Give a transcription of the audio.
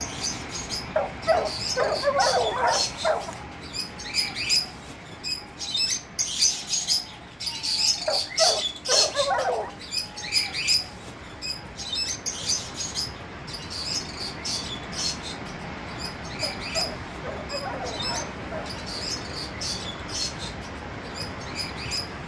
(no speech)